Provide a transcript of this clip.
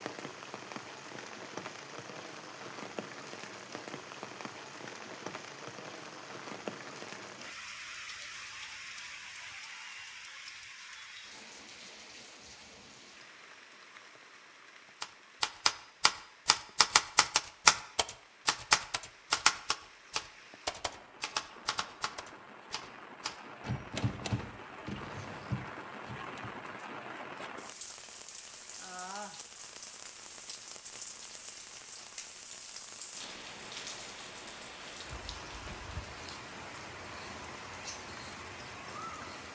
(no speech)